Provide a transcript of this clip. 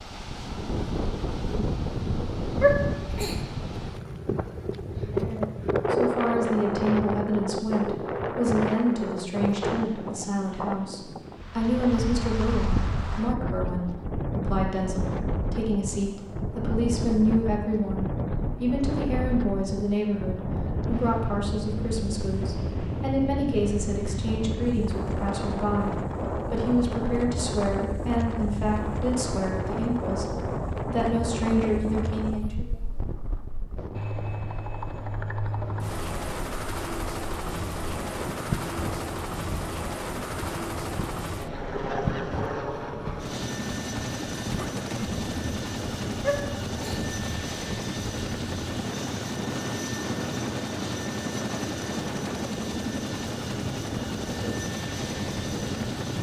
So far as the obtainable evidence went, it was an end to the strange tenant of the silent house. I knew him as Mr. Berwin, Mark Berwin, replied Denzil, taking a seat. The policeman knew everyone, even to the errand boys of the neighborhood, who brought parcels of Christmas goods, and in many cases had exchanged greetings with the passers-by. But he was prepared to swear, and in fact did swear at the inquest, that no stranger either came into